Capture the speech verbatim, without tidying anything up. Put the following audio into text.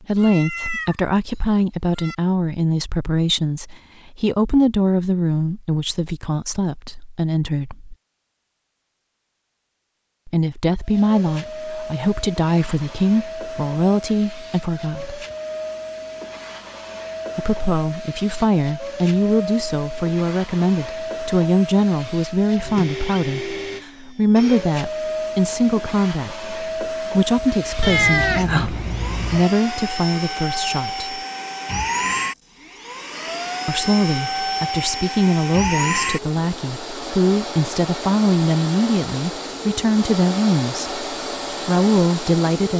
At length, after occupying about an hour in these preparations, he opened the door of the room in which the Vicomte slept, and entered. "And if death be my lot, I hope to die for the king, for royalty, and for God. Apropos, if you fire, and you will do so, for you are recommended to a young general who is very fond of powder, remember that, in single combat, which often takes place in the havoc, never to fire the first shot." Or slowly, after speaking in a low voice to the lackey, who, instead of following them immediately, returned to their rooms, Raoul, delighted